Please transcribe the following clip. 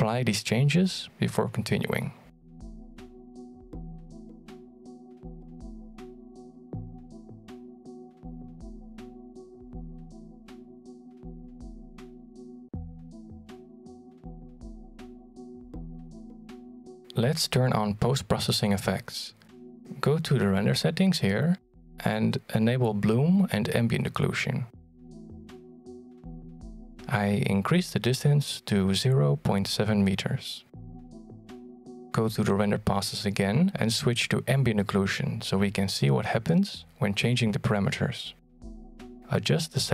apply these changes before continuing. Let's turn on post-processing effects. Go to the render settings here and enable bloom and ambient occlusion. I increase the distance to 0.7 meters. Go to the render passes again and switch to ambient occlusion so we can see what happens when changing the parameters. Adjust the